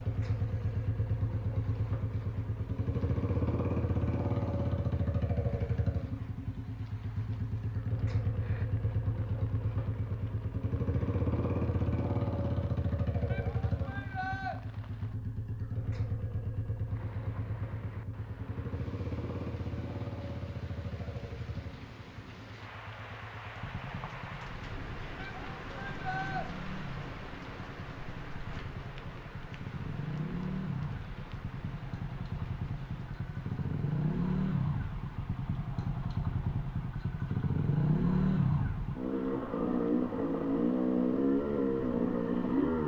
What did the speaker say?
(no speech)